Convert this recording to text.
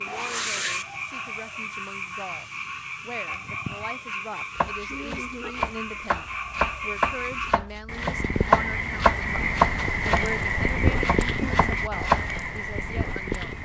The war is over. Seek a refuge among the Gaul, where, if the life is rough, it is at least free and independent, where courage and manliness and honor count for much, and where the enervating influence of wealth is as yet unknown.